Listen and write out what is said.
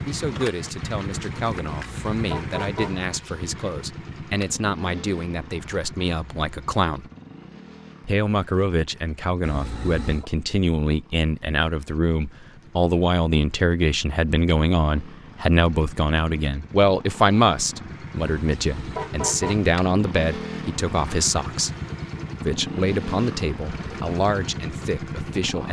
Be so good as to tell Mr. Kalganov from me that I didn't ask for his clothes, and it's not my doing that they've dressed me up like a clown." Pale Makarovich and Kalganov, who had been continually in and out of the room all the while the interrogation had been going on, had now both gone out again. "Well, if I must," muttered Mitya, and sitting down on the bed, he took off his socks, which laid upon the table a large and thick official